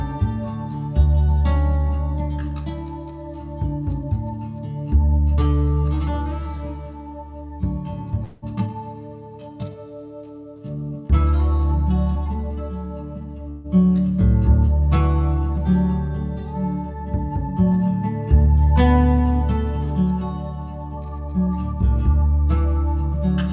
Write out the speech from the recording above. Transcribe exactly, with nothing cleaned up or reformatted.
(no speech)